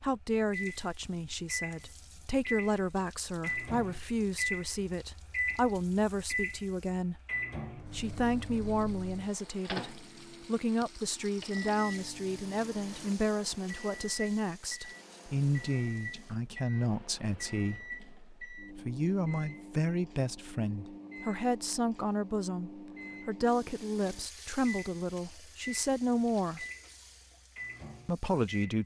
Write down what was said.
"How dare you touch me," she said. "Take your letter back, sir. I refuse to receive it. I will never speak to you again." She thanked me warmly and hesitated, looking up the street and down the street in evident embarrassment what to say next. "Indeed, I cannot, Etty, for you are my very best friend." Her head sunk on her bosom. Her delicate lips trembled a little. She said no more. "An apology due